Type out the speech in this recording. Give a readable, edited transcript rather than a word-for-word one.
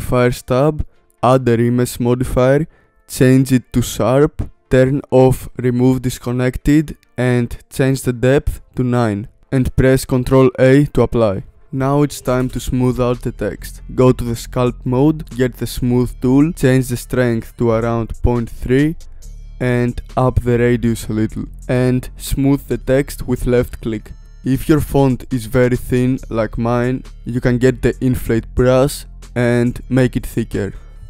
Quickfire tab, add a remesh modifier, change it to sharp, turn off remove disconnected and change the depth to 9 and press Ctrl A to apply. Now it's time to smooth out the text. Go to the sculpt mode, get the smooth tool, change the strength to around 0.3 and up the radius a little and smooth the text with left click. If your font is very thin like mine, you can get the inflate brush and make it thicker.